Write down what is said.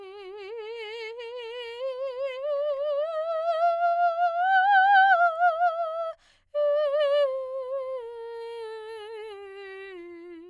(no speech)